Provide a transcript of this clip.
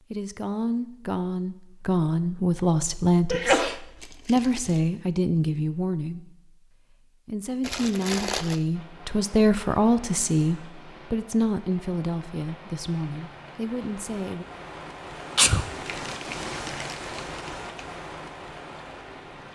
It is gone, gone, gone with Lost Atlantis. Never say I didn't give you warning. In 1793, 'twas there for all to see, but it's not in Philadelphia this morning. They wouldn't say.